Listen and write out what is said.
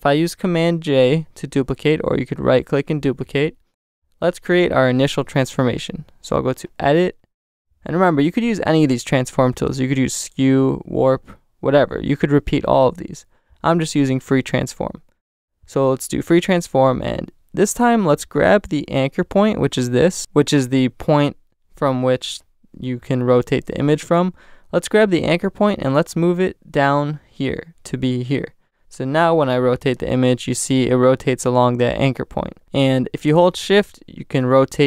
If I use Command J to duplicate, or you could right click and duplicate, let's create our initial transformation. So I'll go to Edit, and remember, you could use any of these transform tools. You could use Skew, Warp, whatever. You could repeat all of these. I'm just using Free Transform. So let's do Free Transform, and this time let's grab the anchor point, which is this, which is the point from which you can rotate the image from. Let's grab the anchor point and let's move it down here to be here. So now when I rotate the image, you see it rotates along that anchor point. And if you hold Shift, you can rotate